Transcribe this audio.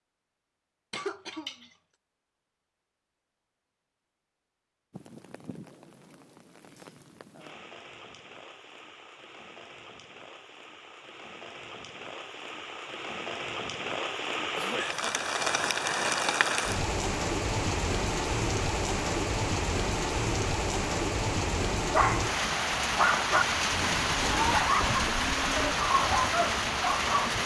(no speech)